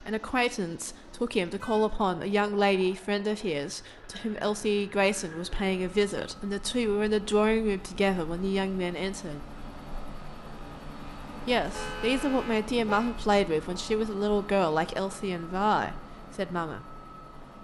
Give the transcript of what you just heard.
An acquaintance took him to call upon a young lady friend of his, to whom Elsie Grayson was paying a visit, and the two were in the drawing room together when the young men entered. "Yes, these are what my dear mamma played with when she was a little girl like Elsie and Vi," said mamma.